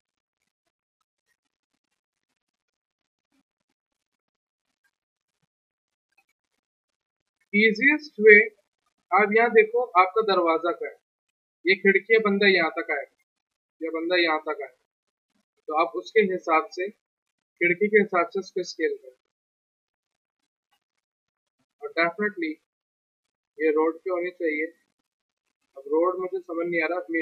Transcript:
Easiest way, आप यहाँ देखो आपका दरवाजा का है, ये खिड़की है, बंदा यहाँ तक आएगा, ये बंदा यहाँ तक आएगा, तो आप उसके हिसाब से खिड़की के हिसाब से उसको स्केल करें। और डेफिनेटली ये रोड पे होनी चाहिए। अब रोड मुझे समझ नहीं आ रहा,